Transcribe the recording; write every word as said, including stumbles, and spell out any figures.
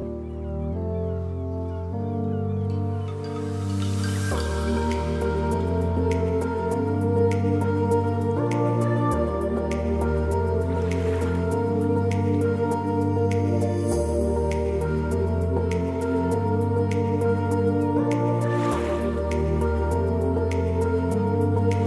(no speech)